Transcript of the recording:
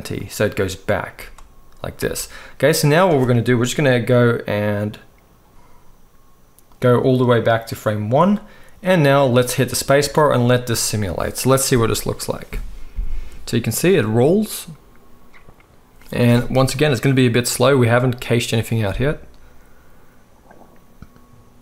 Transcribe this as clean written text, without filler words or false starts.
T, so it goes back like this. Okay, so now what we're going to do, we're just going to go all the way back to frame 1, and now let's hit the spacebar and let this simulate. So let's see what this looks like. So you can see it rolls, and once again it's going to be a bit slow. We haven't cached anything out yet.